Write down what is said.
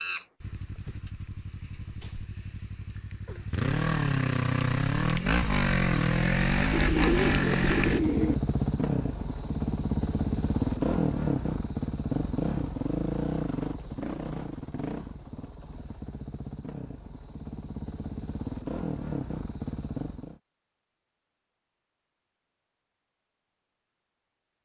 (no speech)